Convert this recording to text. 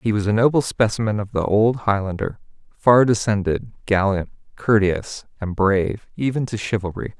He was a noble specimen of the old Highlander, far descended, gallant, courteous, and brave, even to chivalry.